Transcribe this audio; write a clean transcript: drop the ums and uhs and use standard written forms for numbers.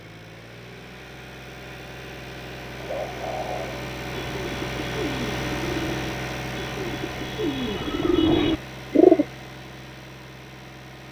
(no speech)